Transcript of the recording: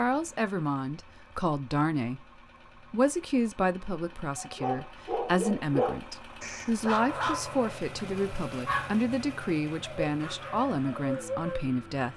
Charles Evrémonde, called Darnay, was accused by the public prosecutor as an emigrant, whose life was forfeit to the Republic under the decree which banished all emigrants on pain of death.